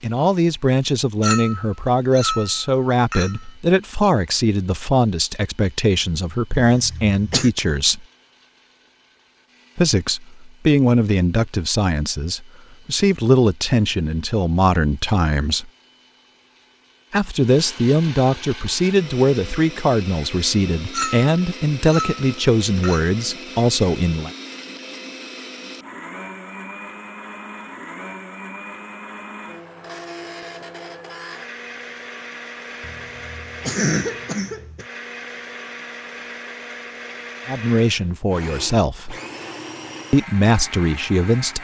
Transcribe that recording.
In all these branches of learning, her progress was so rapid that it far exceeded the fondest expectations of her parents and teachers. Physics, being one of the inductive sciences, received little attention until modern times. After this, the young doctor proceeded to where the 3 cardinals were seated, and, in delicately chosen words, also in Latin, admiration for yourself. The mastery she evinced